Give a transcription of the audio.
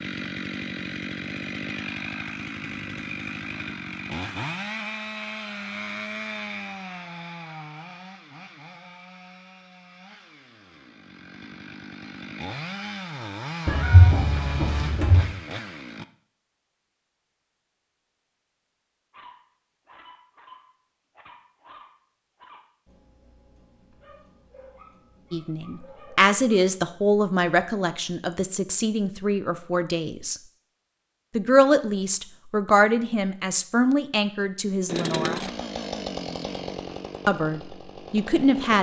Evening, as it is the whole of my recollection of the succeeding 3 or 4 days. The girl, at least, regarded him as firmly anchored to his Lenora. Hubbard, you couldn't have had